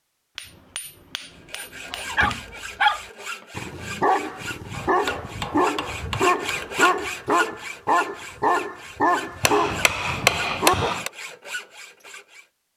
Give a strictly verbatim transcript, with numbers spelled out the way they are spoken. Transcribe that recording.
(no speech)